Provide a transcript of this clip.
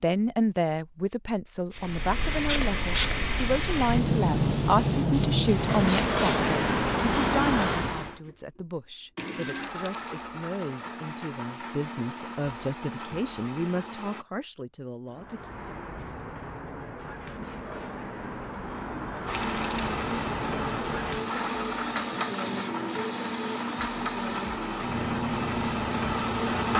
Then and there, with a pencil on the back of an old letter, he wrote a line to Lem, asking him to shoot on next Saturday, and to dine with him afterwards at the Bush. If it thrusts its nose into the business of justification, we must talk harshly to the law to keep